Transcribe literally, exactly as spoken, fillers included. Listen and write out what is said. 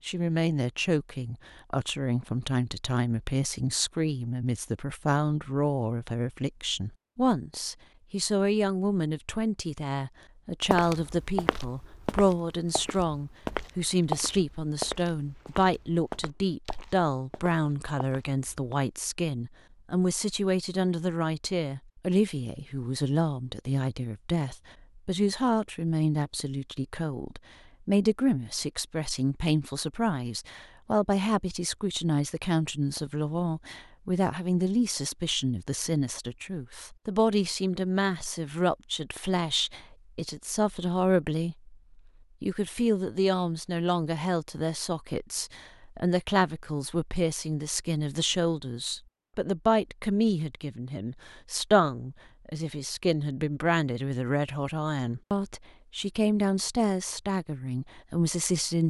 She remained there choking, uttering from time to time a piercing scream amidst the profound roar of her affliction. Once he saw a young woman of twenty there, a child of the people, broad and strong, who seemed asleep on the stone. The bite looked a deep, dull brown colour against the white skin, and was situated under the right ear. Olivier, who was alarmed at the idea of death, but whose heart remained absolutely cold, made a grimace expressing painful surprise, while by habit he scrutinized the countenance of Laurent without having the least suspicion of the sinister truth. The body seemed a mass of ruptured flesh. It had suffered horribly. You could feel that the arms no longer held to their sockets, and the clavicles were piercing the skin of the shoulders. But the bite Camille had given him stung as if his skin had been branded with a red-hot iron. But she came downstairs staggering and was assisted into